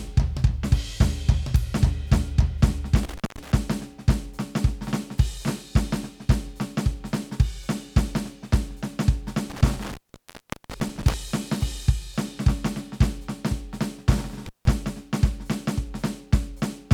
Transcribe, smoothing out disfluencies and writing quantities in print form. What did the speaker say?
(no speech)